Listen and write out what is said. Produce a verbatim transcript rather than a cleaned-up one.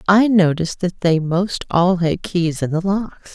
I noticed that they most all had keys in the locks.